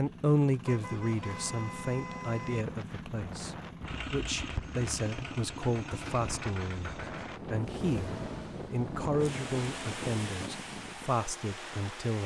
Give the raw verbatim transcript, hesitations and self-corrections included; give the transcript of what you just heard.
and only give the reader some faint idea of the place, which, they said, was called the fasting room, and here incorrigible offenders fasted until